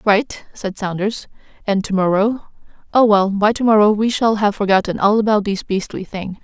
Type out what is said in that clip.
"Right," said Saunders. "And tomorrow?" "Oh well, by tomorrow we shall have forgotten all about this beastly thing.